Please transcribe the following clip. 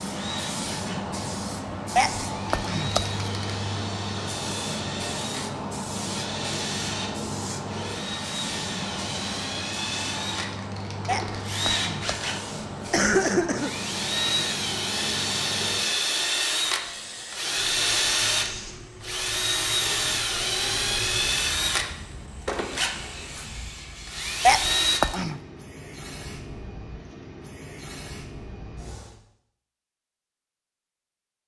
(no speech)